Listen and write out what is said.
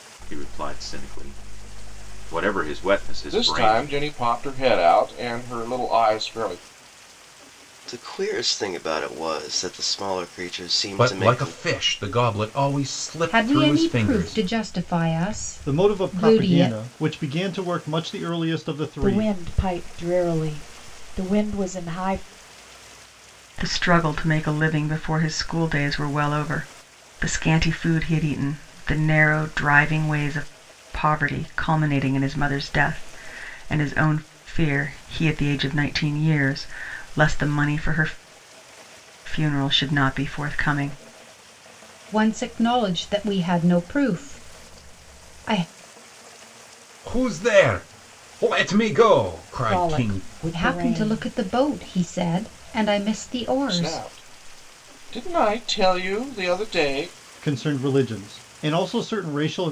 he replied cynically. Whatever his wetness, his brain... This time, Jenny popped her head out, and her little eyes fairly... The queerest thing about it was that the smaller creatures seemed to make... But like a fish, the goblet always slipped through his fingers. Had we any proof to justify us? The motive of propaganda, which began to work much the earliest of the three. The wind piped drearily. The wind was in high... The struggle to make a living before his school days were well over. The scanty food he had eaten, the narrow, driving ways of poverty culminating in his mother's death, and his own fear, he at the age of 19 years, lest the money for her funeral should not be forthcoming. Once acknowledged that we had no proof. Who's there? Let me go, cried Frolic, King. We happened to look at the boat, he said, and I missed the oars. Snapped. Didn't I tell you the other day? Concerned religions, and also certain racial